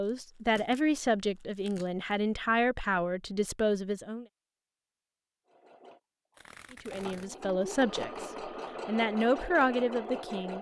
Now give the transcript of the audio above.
that every subject of England had entire power to dispose of his own to any of his fellow subjects, and that no prerogative of the king